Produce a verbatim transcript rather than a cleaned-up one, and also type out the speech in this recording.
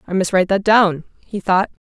I must write that down, he thought.